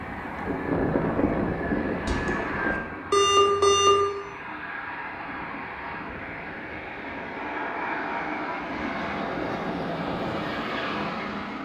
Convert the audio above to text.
(no speech)